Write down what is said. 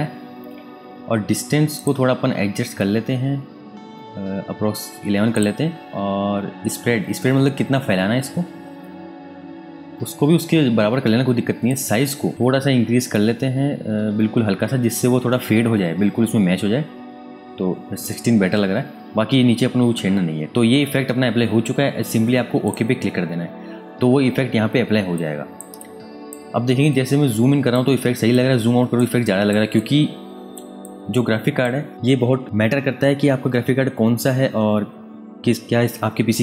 और डिस्टेंस को थोड़ा अपन एडजस्ट कर लेते हैं, अप्रोक्स 11 कर लेते हैं। और स्प्रेड मतलब कितना फैलाना है इसको, उसको भी उसके बराबर कर लेना, कोई दिक्कत नहीं है। साइज़ को थोड़ा सा इंक्रीज़ कर लेते हैं, बिल्कुल हल्का सा, जिससे वो थोड़ा फेड हो जाए, बिल्कुल उसमें मैच हो जाए। तो 16 बेटर लग रहा है। बाकी नीचे अपने को छेड़ना नहीं है। तो ये इफेक्ट अपना अप्लाई हो चुका है। सिंपली आपको ओके पे क्लिक कर देना है, तो वो इफेक्ट यहाँ पे अप्लाई हो जाएगा। अब देखेंगे जैसे मैं जूम इन कर रहा हूँ तो इफेक्ट सही लग रहा है, जूम आउट करो इफेक्ट ज़्यादा लग रहा है, क्योंकि जो ग्राफिक कार्ड है ये बहुत मैटर करता है कि आपका ग्राफिक कार्ड कौन सा है और क्या आपके पीसी